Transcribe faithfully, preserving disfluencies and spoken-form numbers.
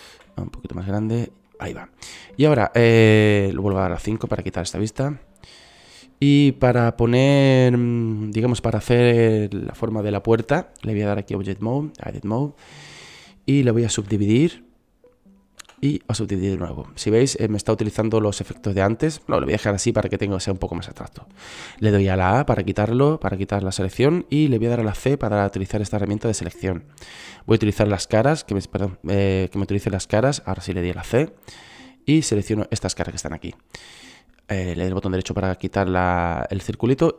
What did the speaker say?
Un poquito más grande. Ahí va. Y ahora eh, lo vuelvo a dar a cinco para quitar esta vista. Y para poner, digamos, para hacer la forma de la puerta, le voy a dar aquí Object Mode, Edit Mode. Y le voy a subdividir. Y a subdividir de nuevo. Si veis, eh, me está utilizando los efectos de antes. No, lo voy a dejar así para que tenga, sea un poco más abstracto. Le doy a la A para quitarlo, para quitar la selección. Y le voy a dar a la C para utilizar esta herramienta de selección. Voy a utilizar las caras, que me, perdón, eh, que me utilice las caras. Ahora sí le doy a la C. Y selecciono estas caras que están aquí. Eh, le doy el botón derecho para quitar la, el circulito